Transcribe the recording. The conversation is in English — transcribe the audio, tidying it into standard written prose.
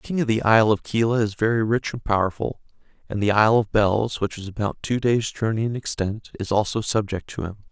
King of the Isle of Kila is very rich and powerful, and the Isle of Bells, which is about 2 days' journey in extent, is also subject to him.